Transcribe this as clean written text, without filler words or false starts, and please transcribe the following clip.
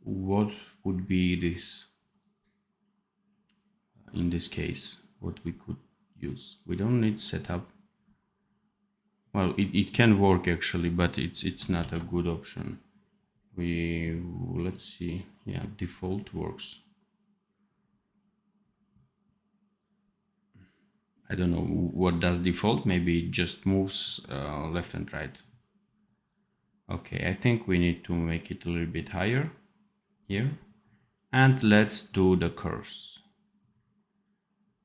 what would be this in this case, what we could use? We don't need setup. Well, it can work actually, but it's not a good option. Let's see. Yeah, default works. I don't know what does default. Maybe it just moves left and right. Okay, I think we need to make it a little bit higher here, and let's do the curves.